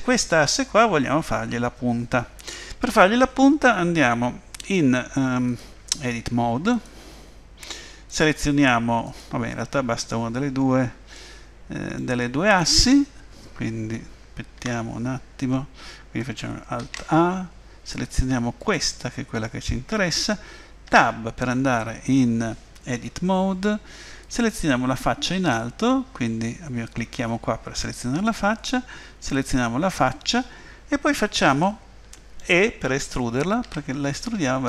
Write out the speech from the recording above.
Questa asse qua vogliamo fargli la punta. Per fargli la punta andiamo in Edit Mode, selezioniamo, vabbè in realtà basta una delle due assi, quindi aspettiamo un attimo, quindi facciamo Alt A, selezioniamo questa che è quella che ci interessa, Tab per andare in Edit Mode, selezioniamo la faccia in alto, quindi clicchiamo qua per selezionare la faccia, selezioniamo la faccia e poi facciamo E per estruderla, perché la estrudiamo